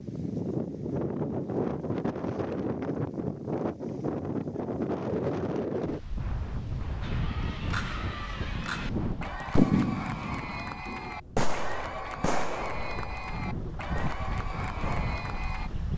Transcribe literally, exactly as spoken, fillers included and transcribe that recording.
(no speech)